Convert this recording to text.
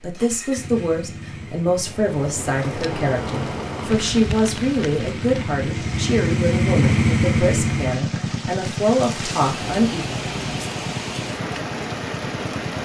But this was the worst and most frivolous side of her character, for she was really a good-hearted, cheery little woman with a brisk manner and a flow of talk unequal.